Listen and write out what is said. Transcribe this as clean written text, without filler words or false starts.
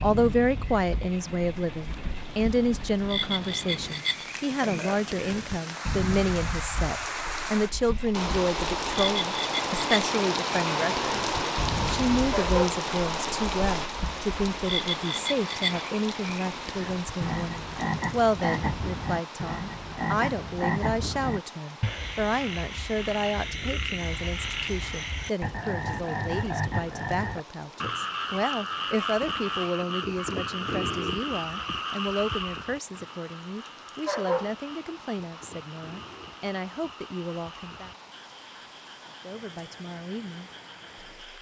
Although very quiet in his way of living and in his general conversation, he had a larger income than many in his set, and the children enjoyed the victrola, especially the funny records. She knew the ways of girls too well to think that it would be safe to have anything left for Wednesday morning. "Well, then," replied Tom, "I don't believe that I shall return, for I am not sure that I ought to patronize an institution that encourages old ladies to buy tobacco pouches." "Well, if other people will only be as much impressed as you are, and will open their purses accordingly, we shall have nothing to complain of," said Nora, "and I hope that you will all come back over by tomorrow evening."